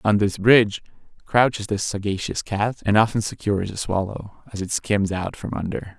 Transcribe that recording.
On this bridge crouches this sagacious cat and often secures a swallow as it skims out from under.